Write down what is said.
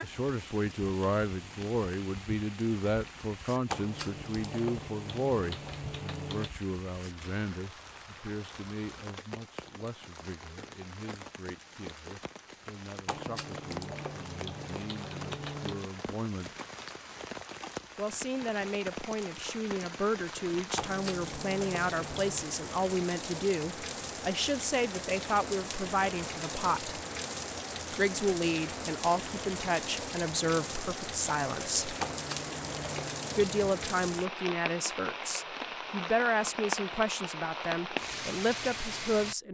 The shortest way to arrive at glory would be to do that for conscience which we do for glory, and the virtue of Alexander appears to me of much less vigour in his great theatre than that of Socrates in his mean and obscure employment. Well, seeing that I made a point of shooting a bird or two each time we were planning out our places and all we meant to do, I should say that they thought we were providing for the pot. Griggs will lead, and all keep in touch and observe perfect silence. Good deal of time looking at his hurts. You'd better ask me some questions about them, but lift up his hooves and